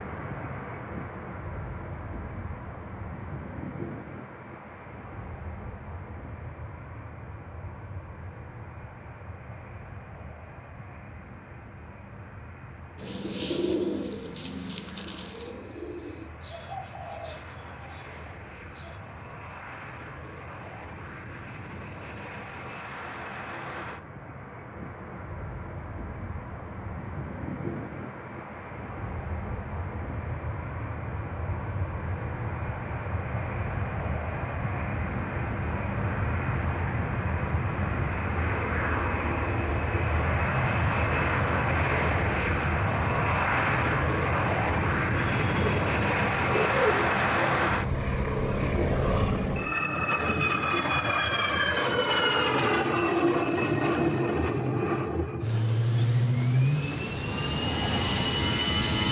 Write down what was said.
(no speech)